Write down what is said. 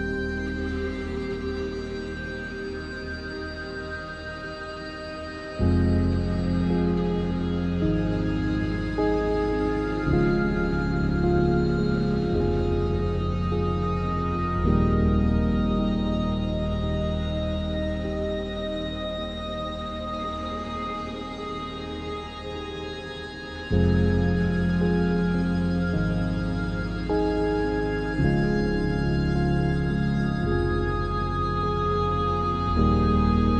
(no speech)